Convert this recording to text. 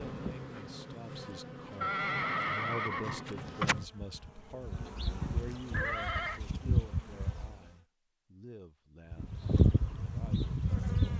Stops his car. Now the best of friends must part. Where you are, for ill where I live, laugh.